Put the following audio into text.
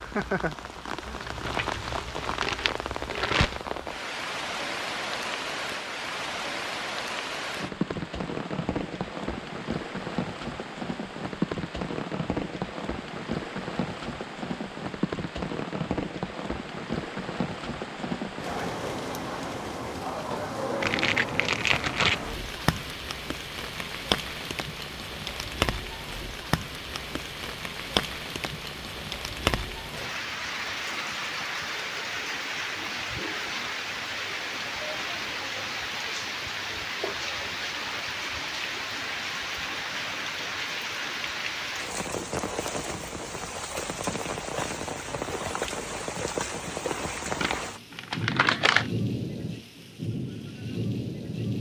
(no speech)